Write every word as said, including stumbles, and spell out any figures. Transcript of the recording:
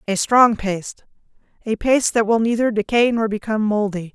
A strong paste. A paste that will neither decay nor become moldy.